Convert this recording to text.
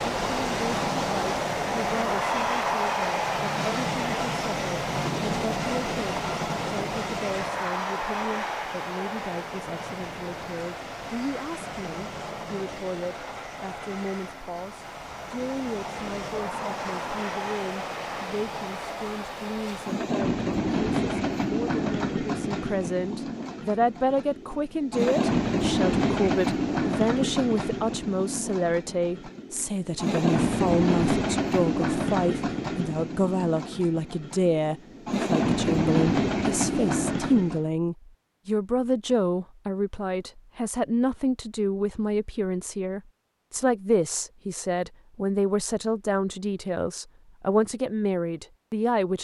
That Lady Dyke was accidentally killed. Do you ask me? He retorted, after a moment's pause, during which my voice echoed through the room, making strange gleams of light on faces of more than one person present. That I'd better get quick and do it? Shouted Corbett, vanishing with the utmost celerity. Say that again, you foul-mouthed dog of Fife, and I'll gralloch you like a deer, cried the Chamberlain, his face tingling. Your brother Joe, I replied, has had nothing to do with my appearance here. It's like this, he said, when they were settled down to details. I want to get married. The eye which